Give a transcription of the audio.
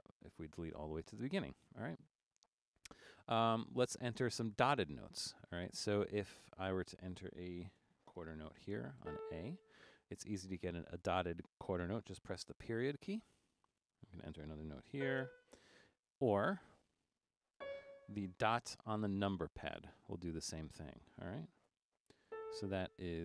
if we delete all the way to the beginning. All right. Let's enter some dotted notes. All right. So if I were to enter a quarter note here on A, it's easy to get a dotted quarter note. Just press the period key. I'm going to enter another note here. Or the dot on the number pad will do the same thing. All right. So that is